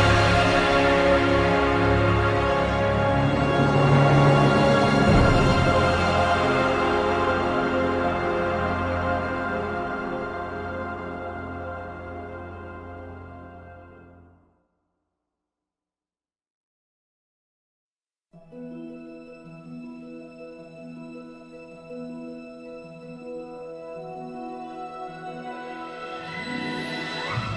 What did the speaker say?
(no speech)